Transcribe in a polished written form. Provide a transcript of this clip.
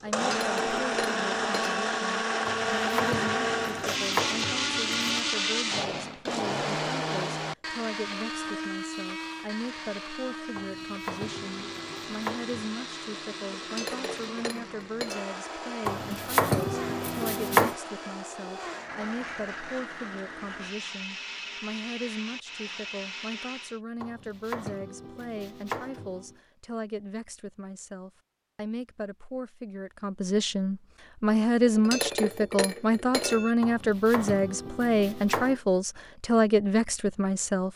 I make but a poor figure at composition. My head is much too fickle. My thoughts are running after birds' eggs, play, and trifles, till I get vexed with myself. I make but a poor figure at composition. My head is much too fickle. My thoughts are running after birds' eggs, play, and trifles, till I get vexed with myself. I make but a poor figure at composition. My head is much too fickle. My thoughts are running after birds' eggs, play, and trifles, till I get vexed with myself.